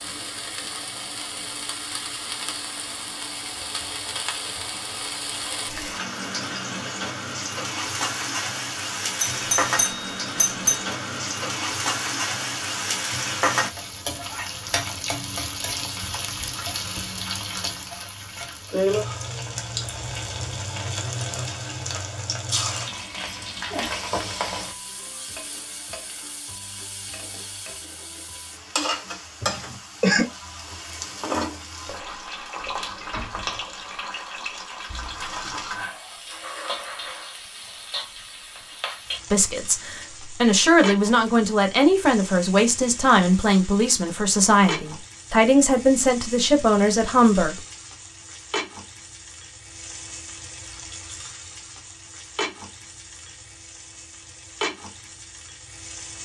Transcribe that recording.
Đây. Biscuits, and assuredly was not going to let any friend of hers waste his time in playing policeman for society. Tidings had been sent to the ship owners at Hamburg.